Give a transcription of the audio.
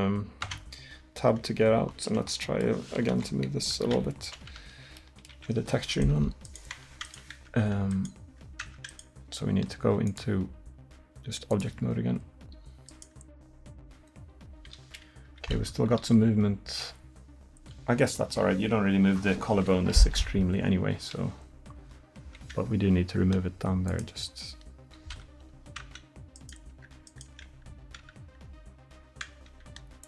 tab to get out, and let's try again to move this a little bit with the texturing on. So we need to go into just object mode again. Okay, we still got some movement. I guess that's all right. You don't really move the collarbone this extremely anyway, so, but we do need to remove it down there just.